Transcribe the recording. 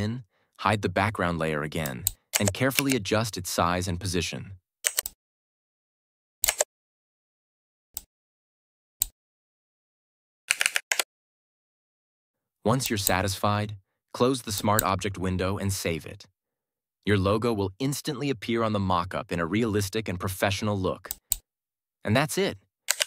Hide the background layer again, and carefully adjust its size and position. Once you're satisfied, close the Smart Object window and save it. Your logo will instantly appear on the mockup in a realistic and professional look. And that's it.